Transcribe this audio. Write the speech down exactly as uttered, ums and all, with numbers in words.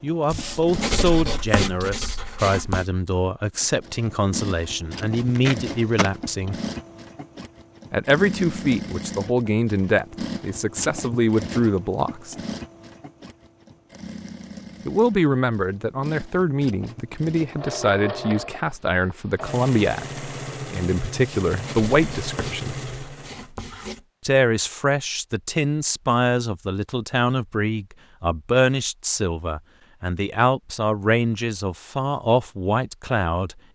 "You are both so generous," cries Madame Dor, accepting consolation and immediately relapsing. At every two feet which the hole gained in depth, they successively withdrew the blocks. It will be remembered that on their third meeting, the committee had decided to use cast iron for the Columbiad, and in particular, the white description. Air is fresh, the tin spires of the little town of Brieg are burnished silver, and the Alps are ranges of far-off white cloud